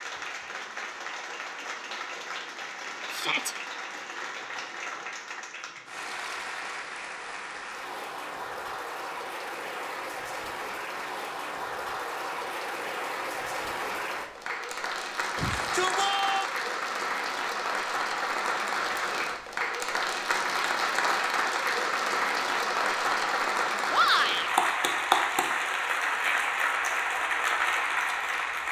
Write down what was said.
Shit.